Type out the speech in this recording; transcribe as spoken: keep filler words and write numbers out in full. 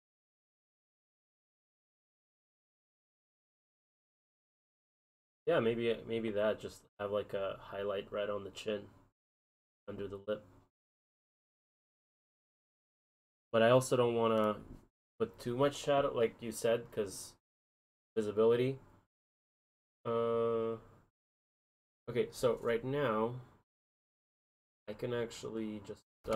Yeah, maybe maybe that, just have like a highlight right on the chin, under the lip. But I also don't want to put too much shadow, like you said, because visibility. Uh, okay, so right now I can actually just